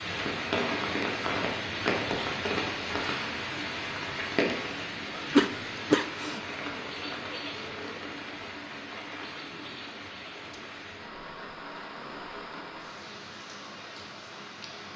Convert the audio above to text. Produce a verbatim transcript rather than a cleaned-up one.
(no speech)